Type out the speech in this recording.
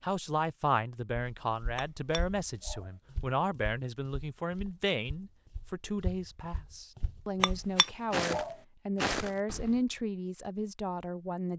How shall I find the Baron Conrad to bear a message to him, when our Baron has been looking for him in vain for 2 days past?" Was no coward, and the prayers and entreaties of his daughter won the